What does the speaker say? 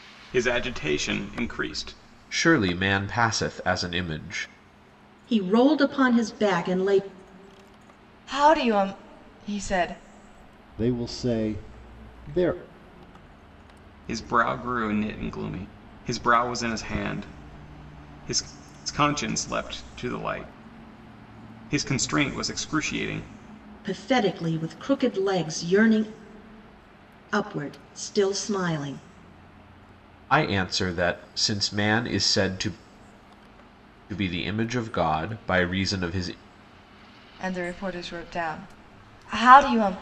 His agitation increased. Surely man passeth as an image. He rolled upon his back and lay. How do you, he said. They will say, there. His brow grew knit and gloomy. His brow was in his hand. His conscience leapt to the light. His constraint was excruciating. Pathetically, with crooked legs yearning upward, still smiling. I answer that, since man is said to be the image of God by reason of his... And the reporters wrote down. How do you